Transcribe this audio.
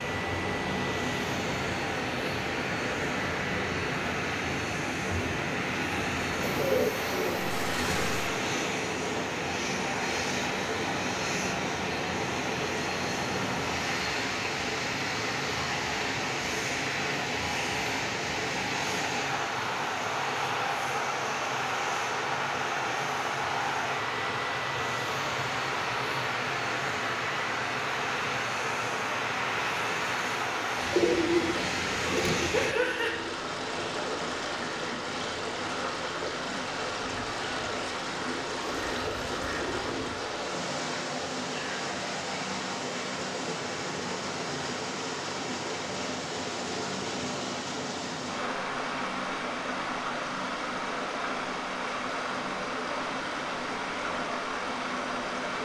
(no speech)